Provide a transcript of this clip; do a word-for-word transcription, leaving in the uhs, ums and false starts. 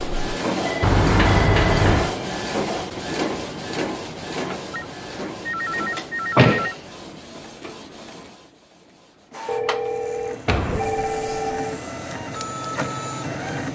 (no speech)